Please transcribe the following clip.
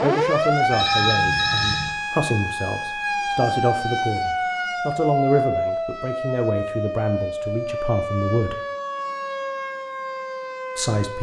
Every shot in the Zarka raised and, crossing themselves, started off for the cordon, not along the riverbank but breaking their way through the brambles to reach a path in the wood. Sized